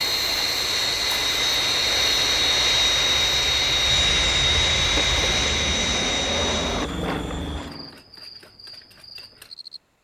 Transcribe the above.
(no speech)